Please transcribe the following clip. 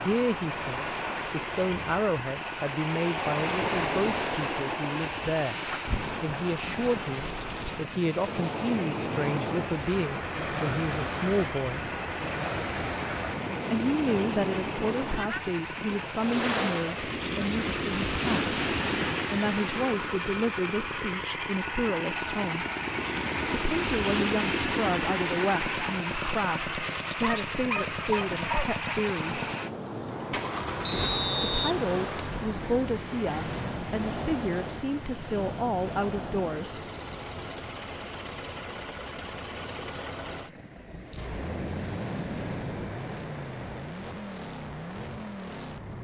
Here, he said, the stone arrowheads had been made by a little ghost people who lived there, and he assured me that he had often seen these strange little beings when he was a small boy. And he knew that at 8:15 he would summon his mirror and use it for his cat, and that his wife would deliver this speech in a querulous tone. The painter was a young scrub out of the West named Kraft, who had a favourite food and a pet theory. The title was Boadicea, and the figure seemed to fill all out of doors.